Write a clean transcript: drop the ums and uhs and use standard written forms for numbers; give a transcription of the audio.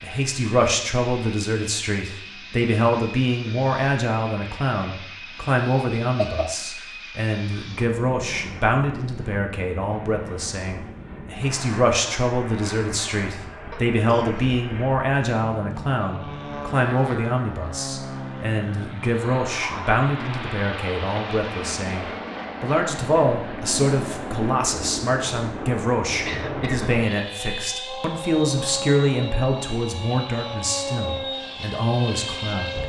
A hasty rush troubled the deserted street. They beheld a being more agile than a clown climb over the omnibus, and Gavroche bounded into the barricade, all breathless, saying, "A hasty rush troubled the deserted street. They beheld a being more agile than a clown climb over the omnibus." And Gavroche bounded into the barricade, all breathless, saying, The largest of all, a sort of colossus, marched on Gavroche with his bayonet fixed. One feels obscurely impelled towards more darkness still, and all is cloud.